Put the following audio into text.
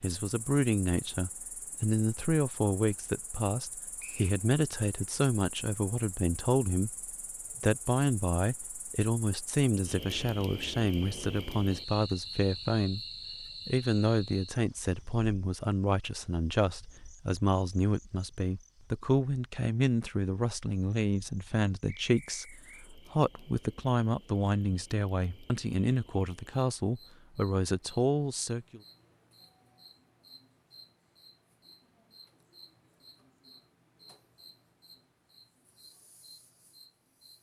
His was a brooding nature, and in the 3 or 4 weeks that passed he had meditated so much over what had been told him, that by and by it almost seemed as if a shadow of shame rested upon his father's fair fame, even though the attaint set upon him was unrighteous and unjust, as Miles knew it must be. The cool wind came in through the rustling leaves and fanned their cheeks, hot with the climb up the winding stairway. Fronting an inner court of the castle arose a tall, circular...